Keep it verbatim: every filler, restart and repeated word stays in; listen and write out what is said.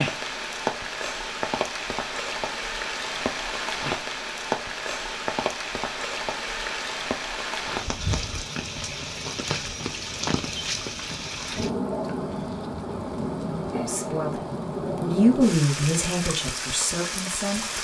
Spoiled it. Do you believe his handkerchiefs were soaked in the sun?